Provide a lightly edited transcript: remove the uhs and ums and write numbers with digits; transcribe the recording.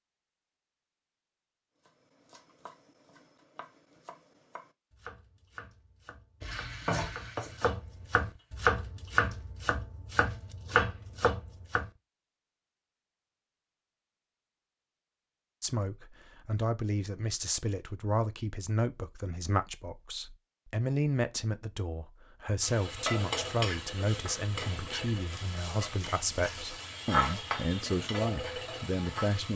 Smoke, and I believe that Mr. Spilett would rather keep his notebook than his matchbox. Emmeline met him at the door, herself too much flurried to notice anything peculiar in her husband's aspect. And so shall I. Then the fashion